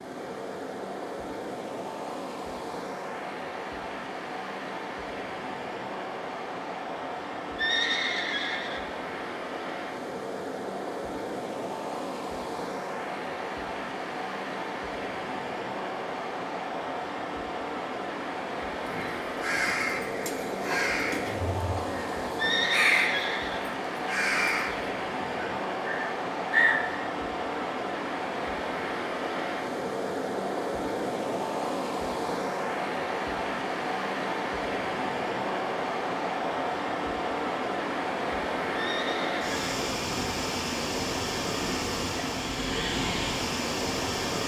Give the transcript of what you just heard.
(no speech)